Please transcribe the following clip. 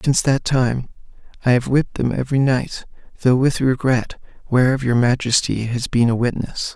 Since that time, I have whipped them every night, though with regret, whereof your majesty has been a witness.